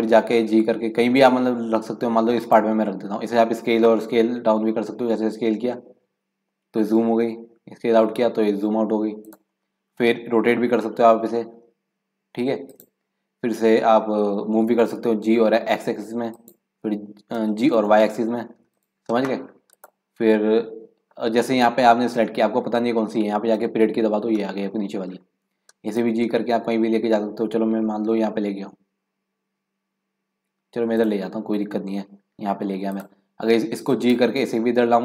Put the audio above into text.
फिर जाके जी करके कहीं भी आप मतलब रख सकते हो। मान लो इस पार्ट में मैं रख देता हूँ। इसे आप स्केल और स्केल डाउन भी कर सकते हो। जैसे स्केल किया तो जूम हो गई, स्केल आउट किया तो ये जूम आउट हो गई। फिर रोटेट भी कर सकते हो आप इसे, ठीक है। फिर से आप मूव भी कर सकते हो जी और एक्स एक्सिस में, फिर जी और वाई एक्सिस में, समझ गए। फिर जैसे यहाँ पे आपने सेलेक्ट किया, आपको पता नहीं कौन सी है, यहाँ पे जाके पीरियड की दबा दो, ये आ गई आपकी नीचे वाली। इसे भी जी करके आप कहीं भी लेके जा सकते हो। चलो मैं मान लो यहाँ पे ले गया हूँ, चलो मैं इधर ले जाता हूँ, कोई दिक्कत नहीं है, यहाँ पे ले गया मैं। अगर इसको जी करके इसे भी इधर लाऊँ